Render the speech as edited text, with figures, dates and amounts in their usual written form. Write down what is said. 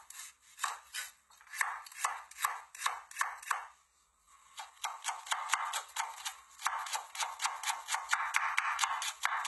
(no speech)